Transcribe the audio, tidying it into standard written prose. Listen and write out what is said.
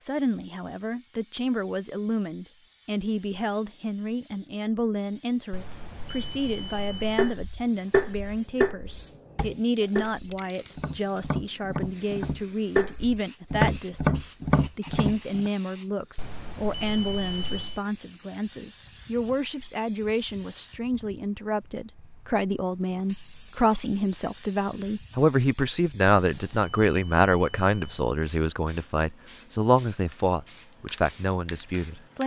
Suddenly, however, the chamber was illumined, and he beheld Henry and Anne Boleyn enter it, preceded by a band of attendants bearing tapers. It needed not Wyat's jealousy-sharpened gaze to read, even at that distance, the king's enamoured looks, or Anne Boleyn's responsive glances. "Your worship's adoration was strangely interrupted," cried the old man, crossing himself devoutly. However, he perceived now that it did not greatly matter what kind of soldiers he was going to fight, so long as they fought, which fact no one disputed.